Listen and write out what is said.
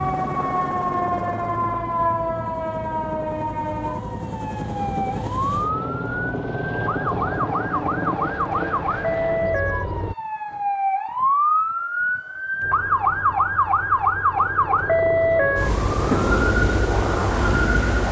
(no speech)